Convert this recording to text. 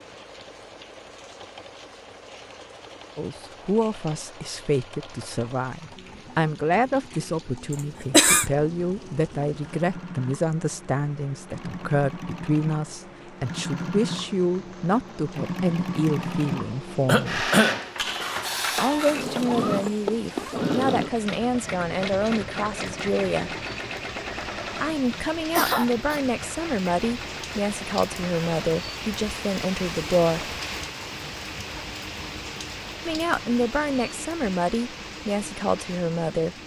Who of us is fated to survive? I'm glad of this opportunity to tell you that I regret the misunderstandings that occurred between us and should wish you not to have any ill feeling for me. I'll wait to deliver a new leaf. Now that Cousin Anne's gone and our only cross is Julia. I'm coming out from the barn next summer, Muddy, Nancy called to her mother, who just then entered the door. Coming out in the barn next summer, Muddy, Nancy called to her mother,